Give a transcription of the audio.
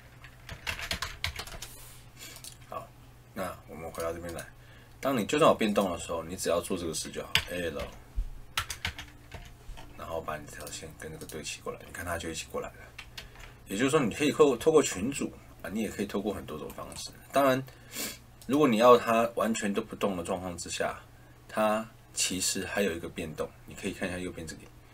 好，那我们回到这边来。当你就算有变动的时候，你只要做这个事就好 ，L， 然后把你这条线跟这个对齐过来，你看它就一起过来了。也就是说，你可以透过群组啊，你也可以透过很多种方式。当然，如果你要它完全都不动的状况之下，它其实还有一个变动，你可以看一下右边这里，